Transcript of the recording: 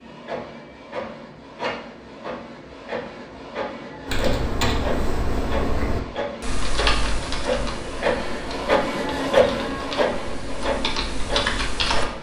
(no speech)